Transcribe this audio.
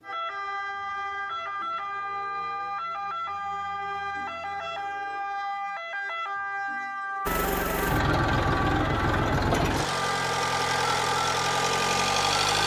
(no speech)